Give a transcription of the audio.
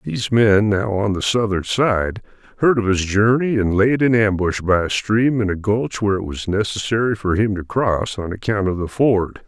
These men, now on the southern side, heard of his journey and laid in ambush by a stream in a gulch where it was necessary for him to cross on account of the ford.